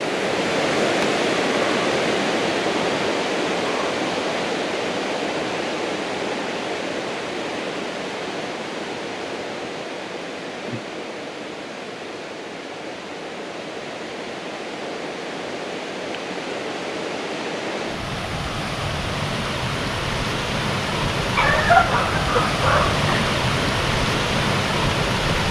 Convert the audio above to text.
(no speech)